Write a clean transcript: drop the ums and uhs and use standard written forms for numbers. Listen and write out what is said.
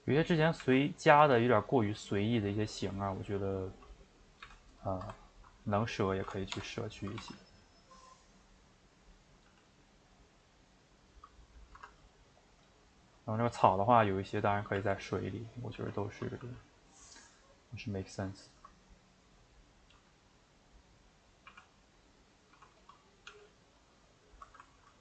有些之前加的有点过于随意的一些型啊，我觉得能舍也可以去舍去一些。然后这个草的话，有一些当然可以在水里，我觉得都是 make sense。